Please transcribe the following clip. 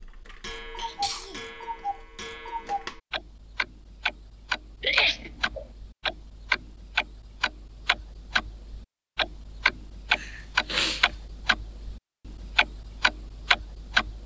(no speech)